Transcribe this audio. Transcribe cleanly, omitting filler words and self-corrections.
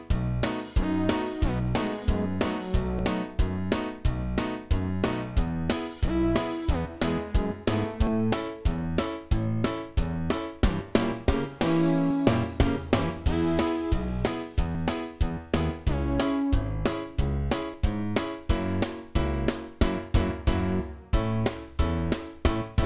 (no speech)